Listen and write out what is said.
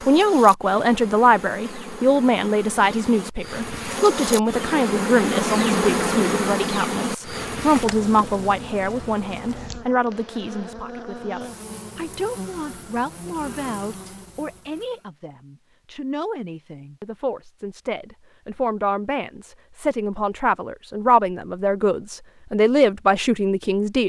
When young Rockwell entered the library, the old man laid aside his newspaper, looked at him with a kindly grimness on his big, smooth, ruddy countenance, rumpled his mop of white hair with one hand, and rattled the keys in his pocket with the other. I don't want Ralph Marvell, or any of them, to know anything. The Forsts instead, and formed armed bands, setting upon travelers and robbing them of their goods, and they lived by shooting the king's deer.